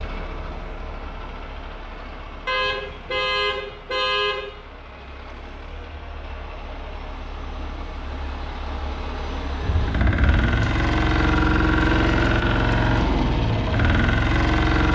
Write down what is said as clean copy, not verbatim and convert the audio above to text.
(no speech)